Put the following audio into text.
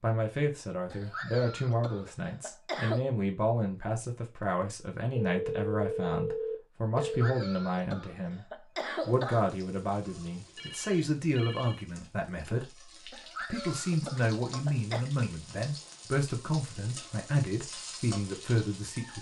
"By my faith," said Arthur, "there are 2 marvellous knights, and namely Balin passeth of prowess of any knight that ever I found, for much beholden am I unto him. Would God he would abide with me." It saves a deal of argument, that method. People seem to know what you mean in a moment then. Burst of confidence, I added, feeling that further deceit